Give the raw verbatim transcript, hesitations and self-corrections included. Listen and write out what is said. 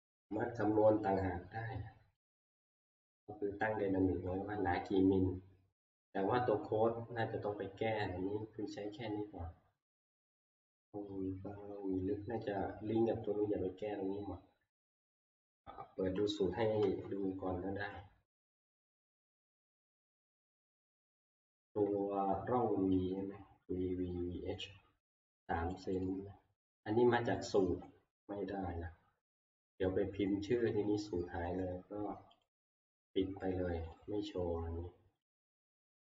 มาคำนวณต่างหากได้ก็คือตั้งไดนามิกไว้ว่าหนากี่มิลแต่ว่าตัวโค้ดน่าจะต้องไปแก้อันนี้คือใช้แค่นี้ก่อนวีลึกน่าจะลิงก์กับตัวนี้อย่าไปแก้ตรงนี้หมดเปิดดูสูตรให้ดูก่อนก็ได้ตัวร่อง V ใช่ไหม V V V H สามเซนอันนี้มาจากสูตรไม่ได้นะเดี๋ยวไปพิมพ์ชื่อทีนี้สูตรหายเลยก็ปิดไปเลยไม่โชว์อันนี้